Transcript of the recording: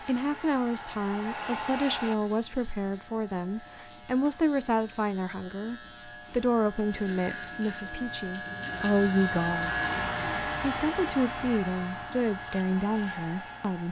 In half an hour's time, a sluttish meal was prepared for them, and whilst they were satisfying their hunger, the door opened to admit Mrs. Peachy. Oh, you gods. He stumbled to his feet and stood staring down at her.